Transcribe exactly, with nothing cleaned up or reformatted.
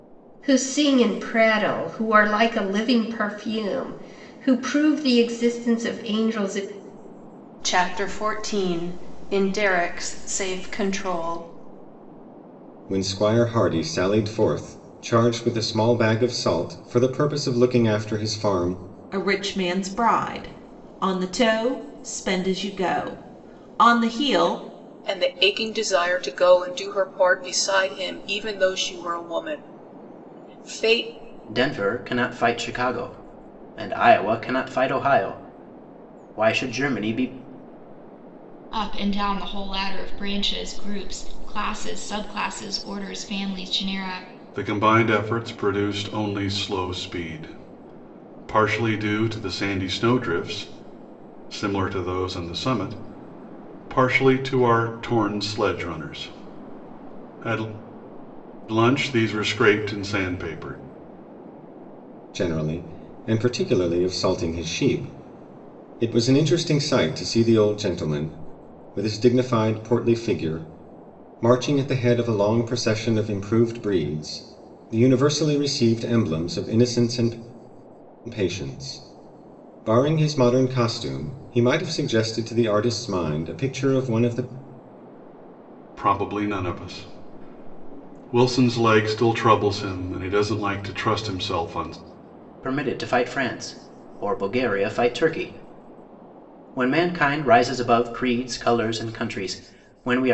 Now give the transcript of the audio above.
who sing and prattle, who are like a living perfume, who prove the existence of angels. Chapter fourteen. In Derek's Safe Control. When Squire Hardy sallied forth, charged with a small bag of salt, for the purpose of looking after his farm, a rich man's bride, on the toe, spend as you go, on the heel, and the aching desire to go and do her part beside him even though she were a woman. Fate. Denver cannot fight Chicago, and Iowa cannot fight Ohio. Why should Germany be... Up and down the whole ladder of branches, groups, classes, subclasses, orders, families, genera. The combined efforts produced only slow speed, partially due to the sandy snowdrifts, similar to those on the summit, partially to our torn sledge runners. At lunch, these were scraped and sandpapered. Generally, and particularly of salting his sheep. It was an interesting sight to see the old gentleman, with his dignified, portly figure, marching at the head of a long procession of improved breeds, the universally received emblems of innocence and patience. Barring his modern costume, he might have suggested to the artist's mind a picture of one of the... Probably none of us. Wilson's leg still troubles him, and he doesn't like to trust himself on... Permitted to fight France, or Bulgaria fight Turkey. When mankind rises above creeds, colors, and countries, when we